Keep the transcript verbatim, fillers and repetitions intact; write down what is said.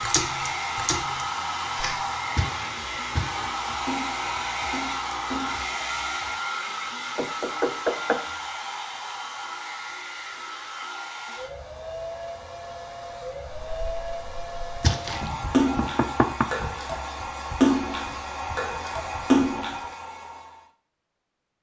(no speech)